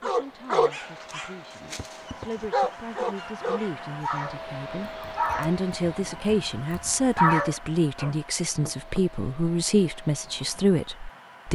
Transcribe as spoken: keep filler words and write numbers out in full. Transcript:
Official time for completion, Slowbridge privately disbelieved in the event of Fagin, and until this occasion had certainly disbelieved in the existence of people who received messages through it.